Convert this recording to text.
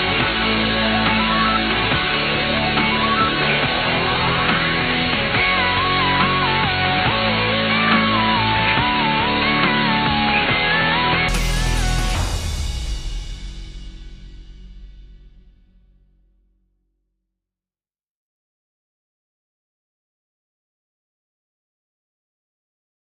(no speech)